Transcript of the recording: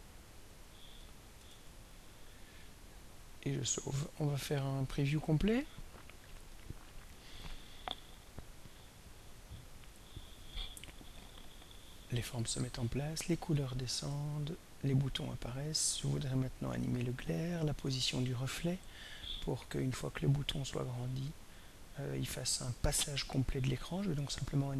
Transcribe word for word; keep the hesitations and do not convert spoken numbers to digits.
Et je sauve. On va faire un preview complet. Les formes se mettent en place, les couleurs descendent, les boutons apparaissent. Je voudrais maintenant animer le glaire, la position du reflet, pour qu'une fois que le bouton soit grandi, euh, il fasse un passage complet de l'écran. Je vais donc simplement